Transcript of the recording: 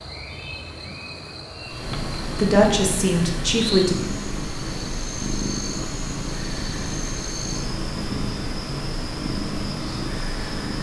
The Duchess seemed chiefly to